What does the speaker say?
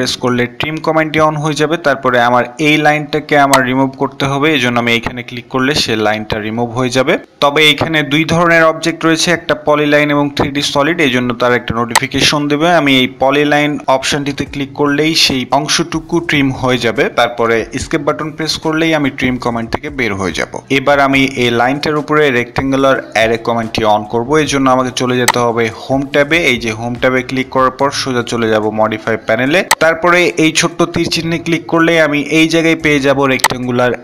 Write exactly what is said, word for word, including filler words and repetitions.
Press করলে trim কমান্ডটি on হয়ে যাবে। তারপরে আমার এই লাইনটাকে আমার রিমুভ করতে হবে, এজন্য আমি এইখানে ক্লিক করলে সে লাইনটা রিমুভ হয়ে যাবে। তবে এইখানে দুই ধরনের অবজেক্ট রয়েছে, একটা পলিলাইন এবং থ্রি ডি সলিড, এই জন্য তার একটা নোটিফিকেশন দেবে। আমি এই পলিলাইন অপশনটিতে ক্লিক করলেই সেই অংশটুকু ট্রিম হয়ে যাবে। তারপরে এসকেপ বাটন প্রেস করলেই আমি ট্রিম কমান্ড থেকে বের হয়ে যাব। এবার আমি এই লাইনটার উপরে রেক্টেঙ্গুলার অ্যারে কমান্ডটি অন করব। এই জন্য আমাকে চলে যেতে হবে হোম ট্যাবে। এই যে হোম ট্যাবে ক্লিক করার পর সোজা চলে যাব মডিফাই প্যানেলে। তারপরে এই ছোট্ট তীর চিহ্নে ক্লিক করলে আমি এই জায়গায় পেয়ে যাব রেক্টেঙ্গুলার